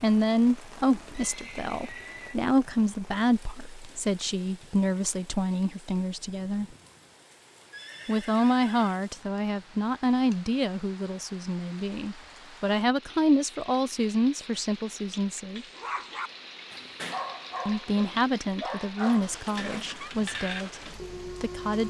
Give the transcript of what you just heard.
And then, "Oh, Mr. Bell, now comes the bad part," said she, nervously twining her fingers together. "With all my heart, though I have not an idea who little Susan may be, but I have a kindness for all Susans, for simple Susan's sake." The inhabitant of the ruinous cottage was dead. The cottage